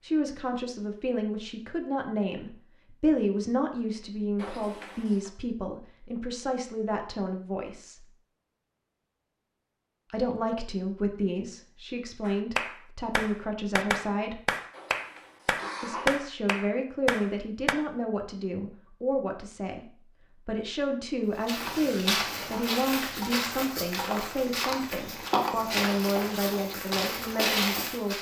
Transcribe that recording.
She was conscious of a feeling which she could not name. Billy was not used to being called "these people" in precisely that tone of voice. "I don't like to, with these," she explained, tapping the crutches at her side. His face showed very clearly that he did not know what to do, or what to say. But it showed, too, as clearly that he longed to do something, or say something. Walking and loitering by the edge of the lake, and measuring his tools